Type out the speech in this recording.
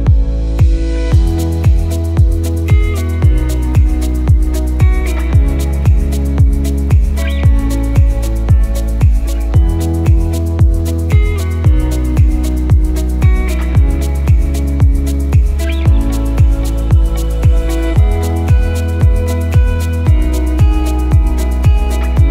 (no speech)